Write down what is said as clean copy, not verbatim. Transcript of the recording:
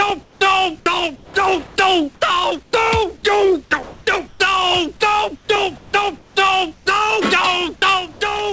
(no speech)